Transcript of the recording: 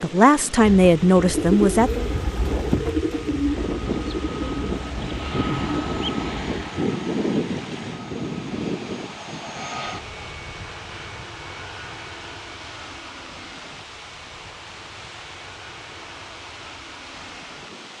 The last time they had noticed them was at